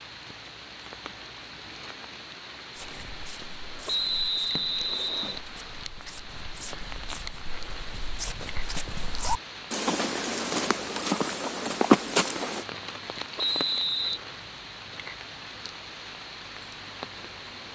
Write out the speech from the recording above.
(no speech)